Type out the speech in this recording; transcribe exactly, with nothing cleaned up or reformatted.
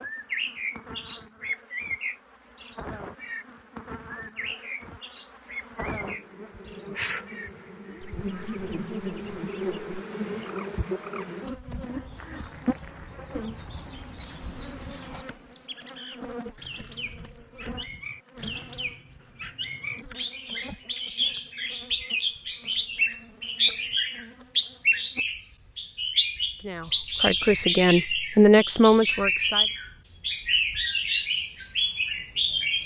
Now, cried Chris again, and the next moments were exciting.